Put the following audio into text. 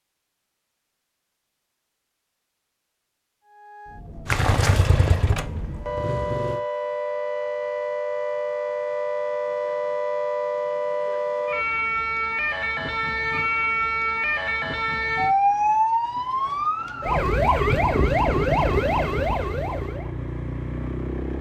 (no speech)